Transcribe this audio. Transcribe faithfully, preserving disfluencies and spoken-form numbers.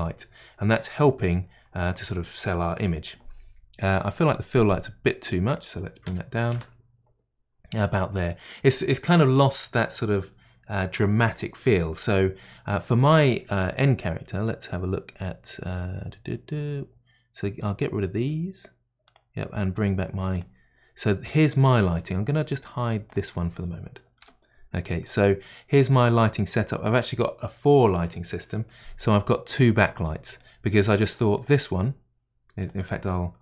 light, and that's helping uh, to sort of sell our image. Uh, I feel like the fill light's a bit too much, so let's bring that down. About there. It's, it's kind of lost that sort of uh, dramatic feel. So uh, for my uh, end character, let's have a look at, uh, doo -doo -doo. So I'll get rid of these, yep, and bring back my, so here's my lighting. I'm gonna just hide this one for the moment. Okay, so here's my lighting setup. I've actually got a four lighting system, so I've got two backlights because I just thought this one, in fact I'll